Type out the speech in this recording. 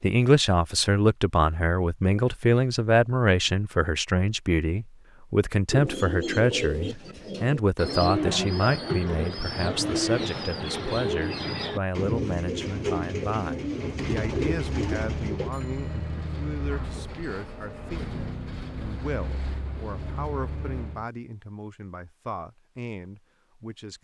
The English officer looked upon her with mingled feelings of admiration for her strange beauty, with contempt for her treachery, and with the thought that she might be made perhaps the subject of his pleasure by a little management by and by. The ideas we have belonging and peculiar to spirit are thinking and will, or a power of putting body into motion by thought, and which is